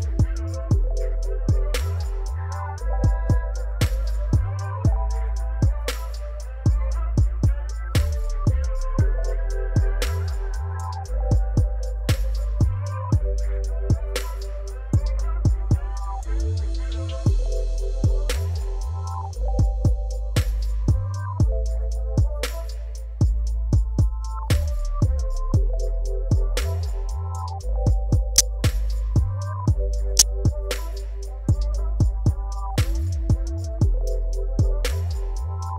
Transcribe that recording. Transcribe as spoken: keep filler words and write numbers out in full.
(no speech)